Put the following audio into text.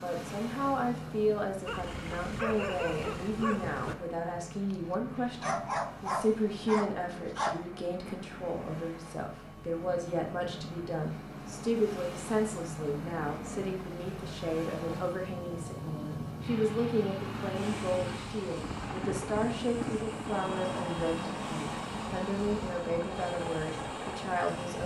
But somehow I feel as if I cannot go away and leave you now without asking you one question. With superhuman effort, she regained control over herself. There was yet much to be done. Stupidly, senselessly, now, sitting beneath the shade of an overhanging sycamore, she was looking at the plain gold shield with the star-shaped little flower and red paint. Tenderly, in her baby without a word, the child was